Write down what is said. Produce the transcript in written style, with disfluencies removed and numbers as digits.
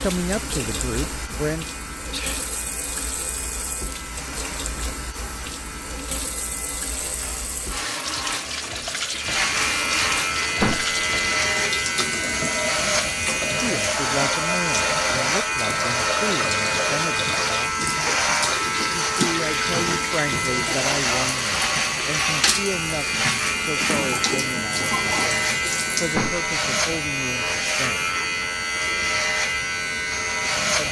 coming up to the group, Brent. Like a man, and looked like one too in the Canada shop. You see, I tell you frankly that I wonder, and conceal nothing so far as Jenny and I are concerned, for the purpose of holding you in suspense.